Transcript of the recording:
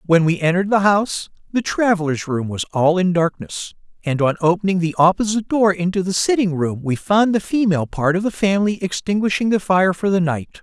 When we entered the house, the traveler's room was all in darkness, and on opening the opposite door into the sitting room, we found the female part of the family extinguishing the fire for the night.